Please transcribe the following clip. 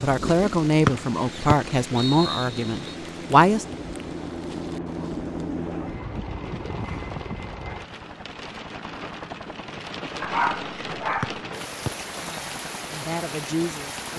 But our clerical neighbor from Oak Park has one more argument. Why is... that of a Jesus.